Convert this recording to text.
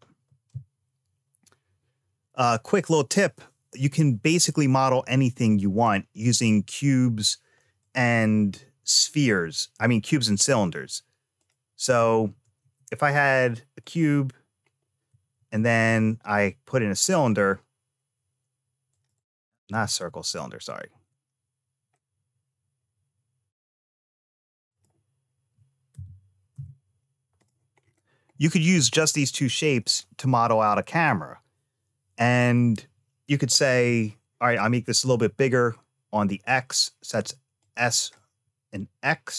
Quick little tip. You can basically model anything you want using cubes and spheres. I mean, cubes and cylinders. So if I had a cube and then I put in a cylinder, not a circle, cylinder, sorry. You could use just these two shapes to model out a camera. And you could say, all right, I'll make this a little bit bigger on the X. So that's S and X.